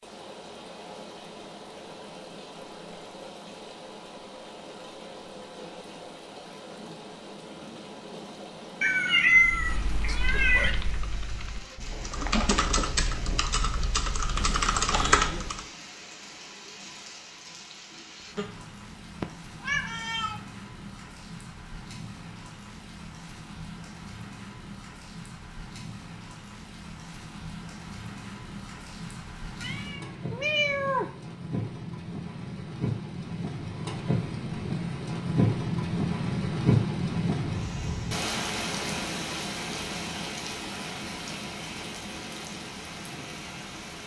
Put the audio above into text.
(no speech)